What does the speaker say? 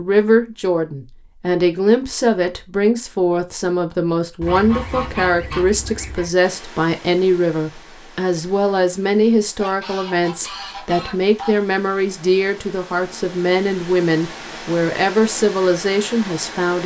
River Jordan, and a glimpse of it brings forth some of the most wonderful characteristics possessed by any river, as well as many historical events that make their memories dear to the hearts of men and women wherever civilization has found